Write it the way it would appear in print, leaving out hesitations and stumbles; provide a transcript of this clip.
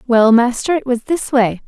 Well, master, it was this way.